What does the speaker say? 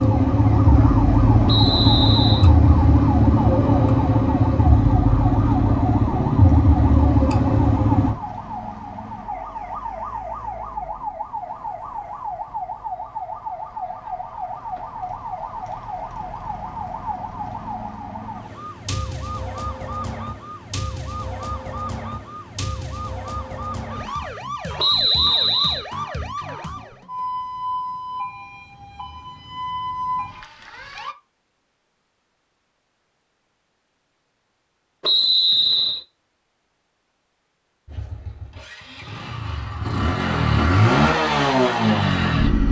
(no speech)